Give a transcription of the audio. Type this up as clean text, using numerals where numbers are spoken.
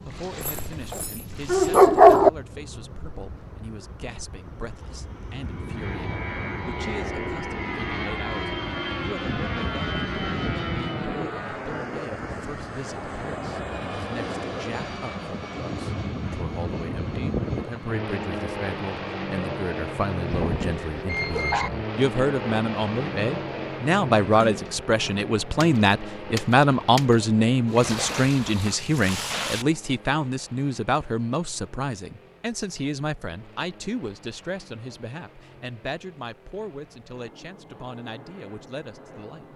Before it had finished with him, his silver-colored face was purple, and he was gasping, breathless, and infuriated. Lucia is accustomed to keeping late hours, and you ever heard that young people being bored on the third day of her first visit to Paris. Next, jacked up from the trucks, which were all the way empty, the temporary bridge was dismantled, and the girder finally lowered gently into position. You have heard of Madame Ombre, eh? Now, by Rade's expression, it was plain that, if Madame Ombre's name wasn't strange in his hearing, at least he found this news about her most surprising. And since he is my friend, I too was distressed on his behalf, and badgered my poor wits until I chanced upon an idea which led us to the light.